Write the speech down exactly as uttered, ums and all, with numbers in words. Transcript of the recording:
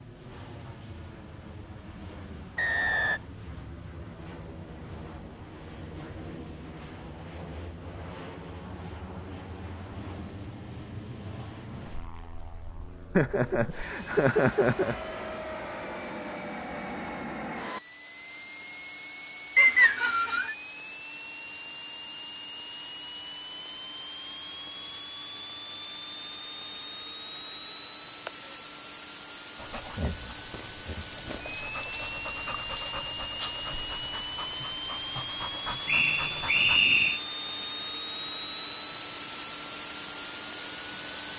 (no speech)